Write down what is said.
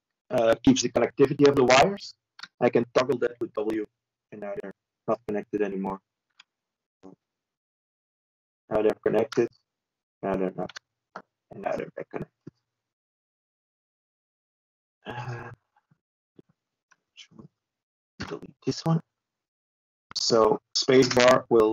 keeps the connectivity of the wires. I can toggle that with W, and now they're not connected anymore. Now they're connected, now they're not, and now they're back connected. Delete this one. So spacebar will